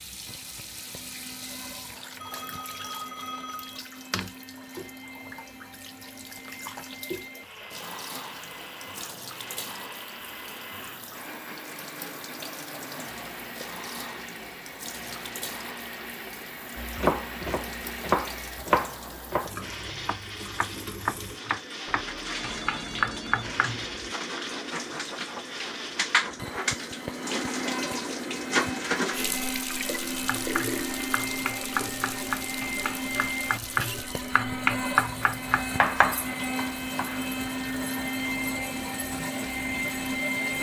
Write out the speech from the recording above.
(no speech)